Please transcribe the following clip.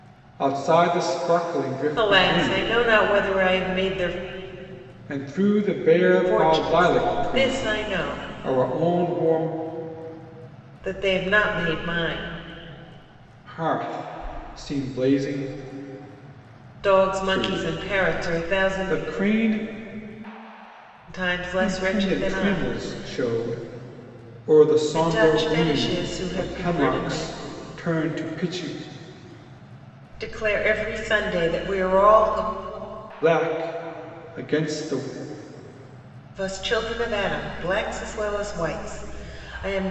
Outside the sparkling drift alas, I know not whether I have made their and through the bare proud lilac tree, this I know, our own warm, that they have not made mine. Hearth seen blazing, dogs, monkeys, and parrots are 1,000 the crane times less wretched than I. Showed, or the somber fetishes who have hemlocks turned to pitchy. Declare every Sunday that we are all black against the us children of Adam, blacks as well as whites. I am